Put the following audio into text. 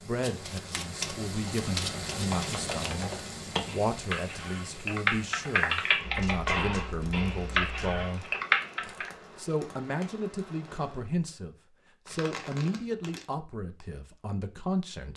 Bread at least will be given not to stone. Water at least will be sure, and not vinegar mingled with gall. So imaginatively comprehensive, so immediately operative on the conscience